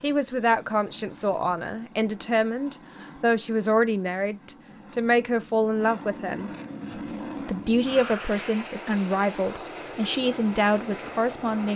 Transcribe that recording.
He was without conscience or honor, and determined, though she was already married, to make her fall in love with him. The beauty of a person is unrivaled, and she is endowed with corresponding